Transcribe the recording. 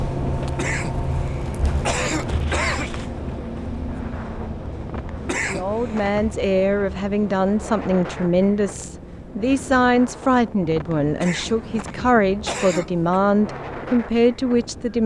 The old man's air of having done something tremendous. These signs frightened Edwin and shook his courage for the demand compared to which the